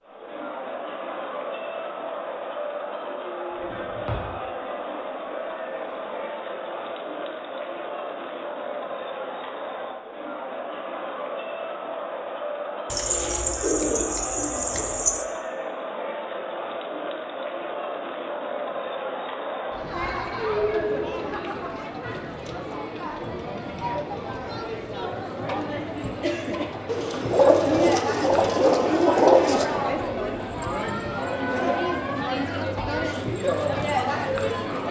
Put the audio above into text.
(no speech)